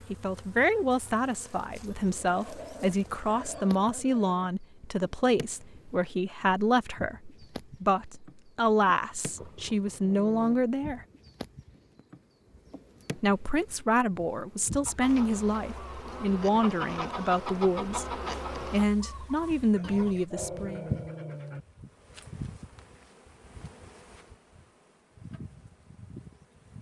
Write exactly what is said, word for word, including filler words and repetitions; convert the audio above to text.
He felt very well satisfied with himself as he crossed the mossy lawn to the place where he had left her. But, alas, she was no longer there. Now Prince Ratibor was still spending his life in wandering about the woods, and not even the beauty of the spring.